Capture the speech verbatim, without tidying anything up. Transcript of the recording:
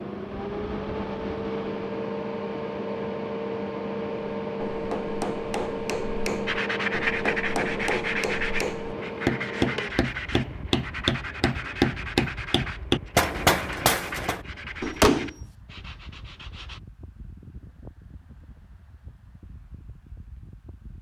(no speech)